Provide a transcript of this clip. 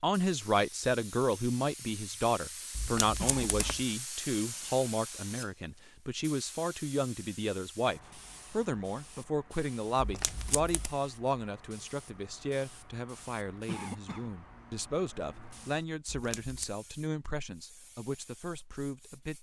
On his right sat a girl who might be his daughter, for not only was she, too, hallmarked American, but she was far too young to be the other's wife. Furthermore, before quitting the lobby, Roddy paused long enough to instruct the vestiaire to have a fire laid in his room. Disposed of, Lanyard surrendered himself to new impressions, of which the first proved a bit